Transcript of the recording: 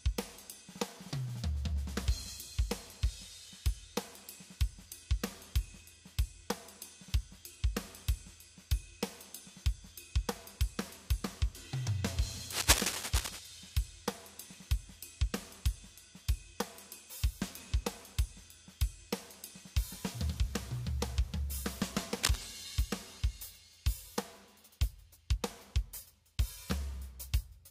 (no speech)